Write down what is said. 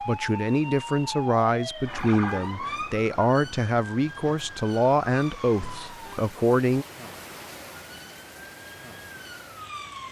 But should any difference arise between them, they are to have recourse to law and oaths, according